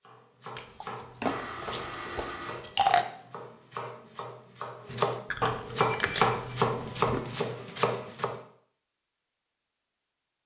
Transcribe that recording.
(no speech)